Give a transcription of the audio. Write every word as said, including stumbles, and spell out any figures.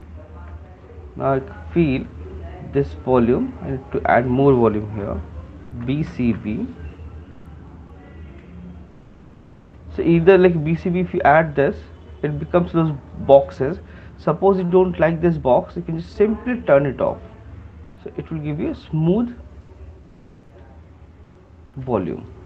Now I feel this volume, I need to add more volume here, B C B. So either like B C B, if you add this, it becomes those boxes. Suppose you don't like this box, you can just simply turn it off. So it will give you a smooth volume.